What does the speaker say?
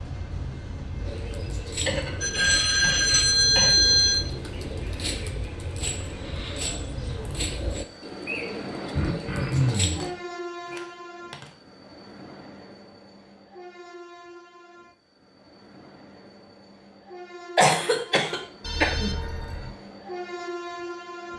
(no speech)